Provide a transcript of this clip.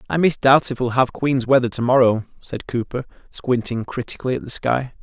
"I misdoubt if we'll have Queen's weather tomorrow," said Cooper, squinting critically at the sky.